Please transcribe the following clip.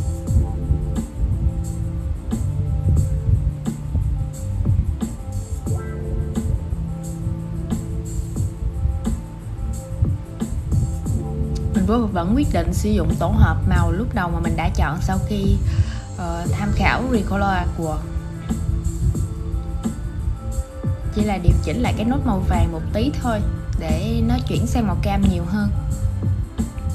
Mình vẫn quyết định sử dụng tổ hợp màu lúc đầu mà mình đã chọn sau khi tham khảo Recolor Aqua. Chỉ là điều chỉnh lại cái nốt màu vàng một tí thôi để nó chuyển sang màu cam nhiều hơn.